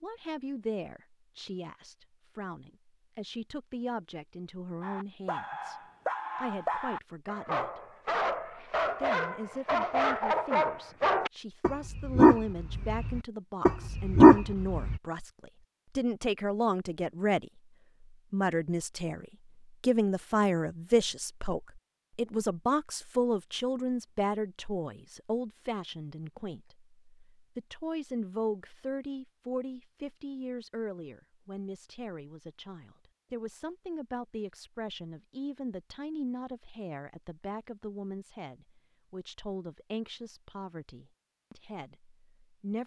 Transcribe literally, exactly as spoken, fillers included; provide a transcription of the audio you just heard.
"What have you there?" she asked, frowning, as she took the object into her own hands. I had quite forgotten it. Then, as if it burned her fingers, she thrust the little image back into the box and turned to Nora brusquely. "Didn't take her long to get ready," muttered Miss Terry, giving the fire a vicious poke. It was a box full of children's battered toys, old-fashioned and quaint. The toys in vogue thirty, forty, fifty years earlier, when Miss Terry was a child. There was something about the expression of even the tiny knot of hair at the back of the woman's head which told of anxious poverty. Head, never